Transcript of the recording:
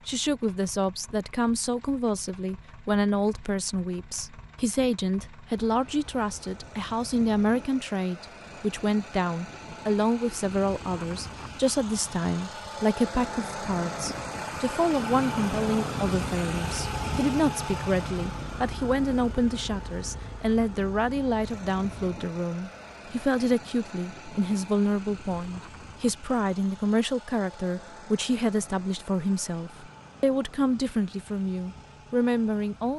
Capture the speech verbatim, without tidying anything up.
She shook with the sobs that come so convulsively when an old person weeps. His agent had largely trusted a house in the American trade, which went down, along with several others, just at this time, like a pack of cards, the fall of one compelling other failures. He did not speak readily, but he went and opened the shutters and let the ruddy light of dawn flood the room. He felt it acutely in his vulnerable point, his pride in the commercial character which he had established for himself. They would come differently from you, remembering all